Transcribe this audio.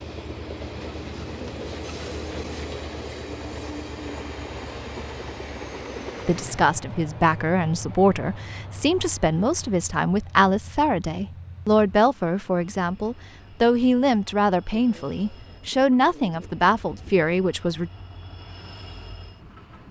The disgust of his backer and supporter seemed to spend most of his time with Alice Faraday. Lord Belpher, for example, though he limped rather painfully, showed nothing of the baffled fury which was